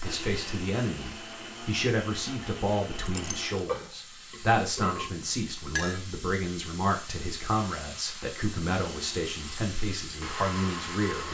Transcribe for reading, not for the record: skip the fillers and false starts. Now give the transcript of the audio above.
his face to the enemy, he should have received a ball between his shoulders. That astonishment ceased when one of the brigands remarked to his comrades that Cucumetto was stationed 10 paces in Carlini's rear